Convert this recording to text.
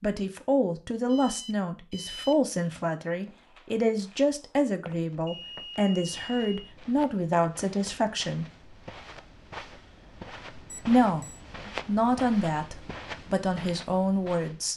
But if all to the last note is false in flattery, it is just as agreeable, and is heard not without satisfaction. No, not on that, but on his own words.